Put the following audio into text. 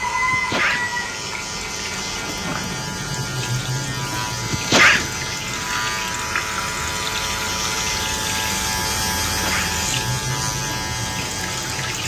(no speech)